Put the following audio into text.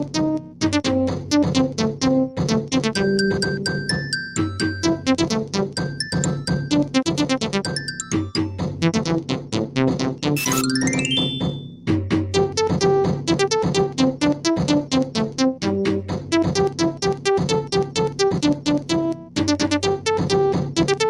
(no speech)